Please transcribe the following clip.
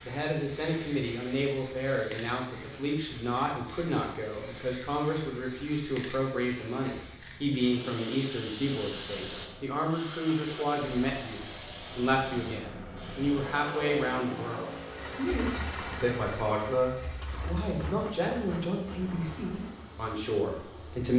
The head of the Senate Committee on Naval Affairs announced that the fleet should not and could not go because Congress would refuse to appropriate the money, he being from an eastern seaboard state. The armored cruiser squadron met you and left you again, and you were halfway around the world. Smooth, said my partner. Why, not General John ABC? I'm sure. And to